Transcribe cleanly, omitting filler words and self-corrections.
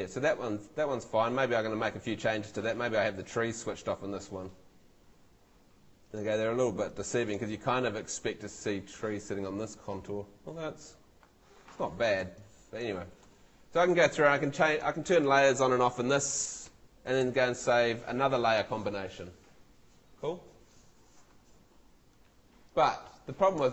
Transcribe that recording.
Yeah, so that one's fine. Maybe I'm going to make a few changes to that. Maybe I have the trees switched off on this one. Okay, they're a little bit deceiving because you kind of expect to see trees sitting on this contour. Well, it's not bad. But anyway, so I can go through and I can turn layers on and off in this, and then go and save another layer combination. Cool. But the problem